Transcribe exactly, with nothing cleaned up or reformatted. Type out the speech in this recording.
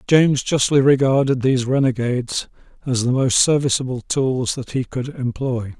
James justly regarded these renegades as the most serviceable tools that he could employ.